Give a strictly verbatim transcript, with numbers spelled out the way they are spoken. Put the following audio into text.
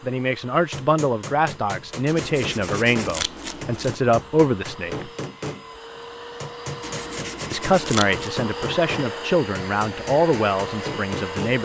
Then he makes an arched bundle of grass stalks in imitation of a rainbow, and sets it up over the snake. It is customary to send a procession of children round to all the wells and springs of the neighborhood.